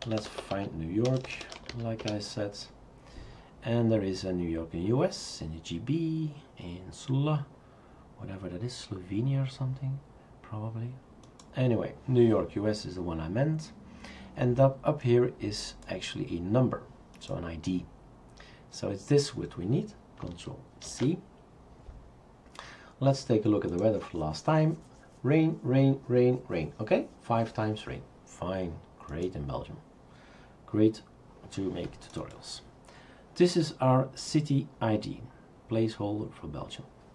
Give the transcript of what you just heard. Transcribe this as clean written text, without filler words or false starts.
Let's find New York, like I said. And there is a New York in US, in the GB, in Sula, whatever that is, Slovenia or something, probably. Anyway, New York, US is the one I meant. And up here is actually a number, so an ID. So it's this what we need, Control C. Let's take a look at the weather for last time. Rain, rain, rain, rain. Okay, 5 times rain. Fine, great in Belgium. Great to make tutorials. This is our city ID, placeholder for Belgium.